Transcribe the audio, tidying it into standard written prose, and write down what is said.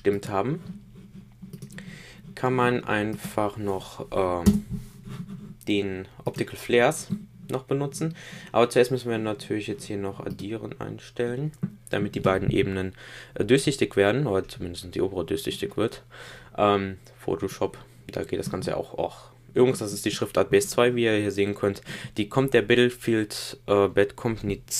gestimmt haben, kann man einfach noch den Optical Flares noch benutzen. Aber zuerst müssen wir natürlich jetzt hier noch Addieren einstellen, damit die beiden Ebenen durchsichtig werden, oder zumindest die obere durchsichtig wird. Photoshop, da geht das Ganze auch. Übrigens, das ist die Schriftart BS2, wie ihr hier sehen könnt. Die kommt der Battlefield Bad Company